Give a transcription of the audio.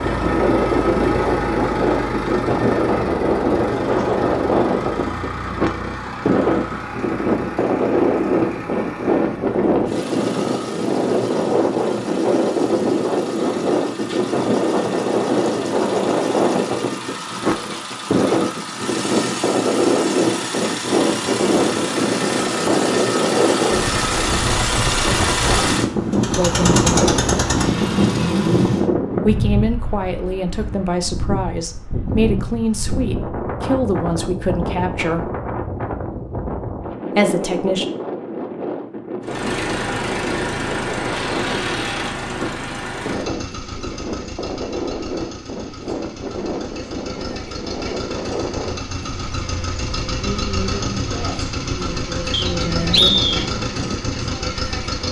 We came in quietly and took them by surprise, made a clean sweep, killed the ones we couldn't capture. As a technician,